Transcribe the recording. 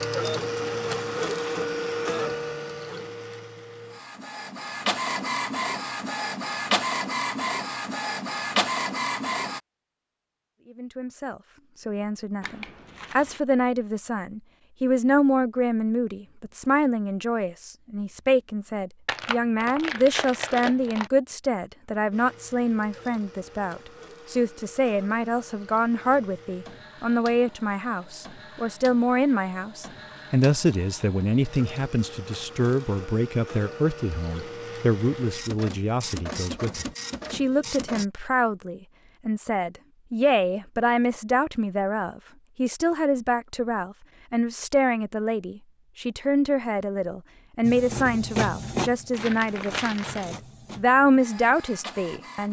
Even to himself, so he answered nothing. As for the Knight of the Sun, he was no more grim and moody, but smiling and joyous, and he spake and said: "Young man, this shall stand thee in good stead, that I have not slain my friend this bout. Sooth to say, it might else have gone hard with thee on the way to my house, or still more in my house." And thus it is that when anything happens to disturb or break up their earthly home, their rootless religiosity goes with it. She looked at him proudly, and said: "Yea, but I misdoubt me thereof." He still had his back to Ralph, and was staring at the lady. She turned her head a little, and made a sign to Ralph, just as the Knight of the Sun said: "Thou misdoubtest thee!"